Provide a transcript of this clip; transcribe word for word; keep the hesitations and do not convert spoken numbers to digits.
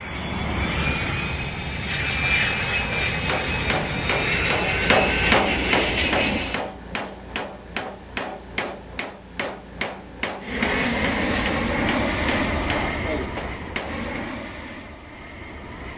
(no speech)